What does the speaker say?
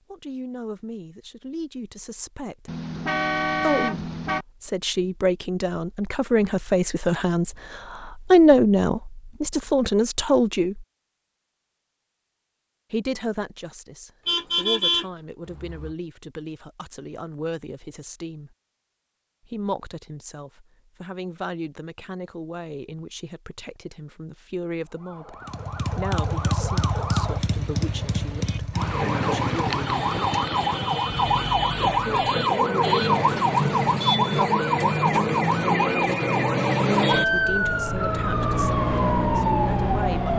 What do you know of me that should lead you to suspect—" "Oh," said she, breaking down, and covering her face with her hands, "I know now. Mr. Thornton has told you." He did her that justice, for all the time it would have been a relief to believe her utterly unworthy of his esteem. He mocked at himself for having valued the mechanical way in which she had protected him from the fury of the mob. Now he had seen how soft and bewitching she looked, and she really he deemed her so attached to someone, so led away by